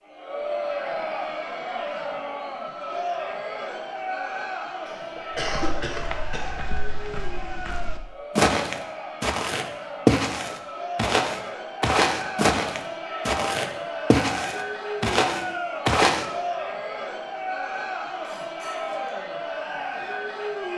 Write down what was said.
(no speech)